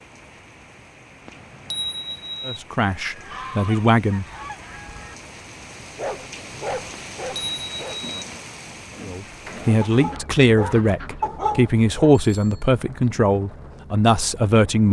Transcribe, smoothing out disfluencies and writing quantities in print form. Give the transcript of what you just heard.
First crash of his wagon. He had leaped clear of the wreck, keeping his horses under perfect control and thus averting